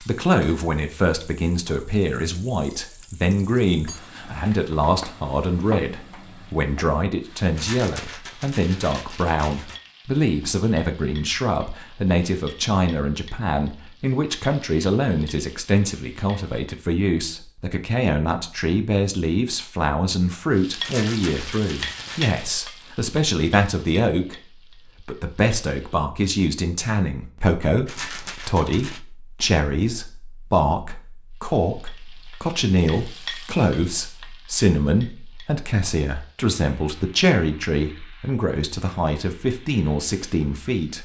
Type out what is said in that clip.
The clove, when it first begins to appear, is white, then green, and at last hard and red. When dried it turns yellow, and then dark brown. The leaves of an evergreen shrub, a native of China and Japan, in which countries alone it is extensively cultivated for use. The cacao nut tree bears leaves, flowers, and fruit all the year through. Yes, especially that of the oak. But the best oak bark is used in tanning. Cocoa, toddy, cherries, bark, cork, cochineal, cloves, cinnamon, and cassia. It resembles the cherry tree and grows to the height of 15 or 16 feet.